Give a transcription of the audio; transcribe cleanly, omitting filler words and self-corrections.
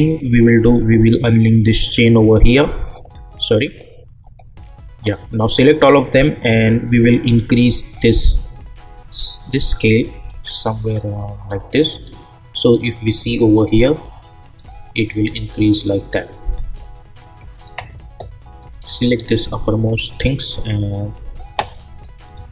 we will unlink this chain over here. Sorry, yeah, now select all of them and we will increase this scale somewhere around like this. So if we see over here, it will increase like that. Select this uppermost things and